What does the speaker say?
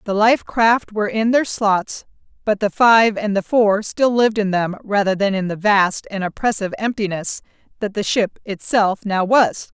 The life craft were in their slots, but the 5 and the 4 still lived in them rather than in the vast and oppressive emptiness that the ship itself now was.